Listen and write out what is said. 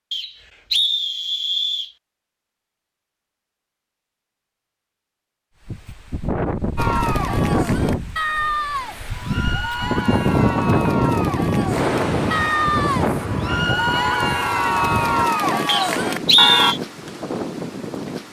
(no speech)